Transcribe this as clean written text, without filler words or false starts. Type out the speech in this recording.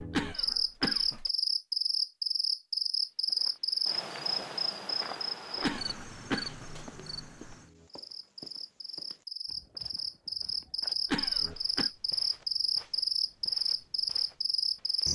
(no speech)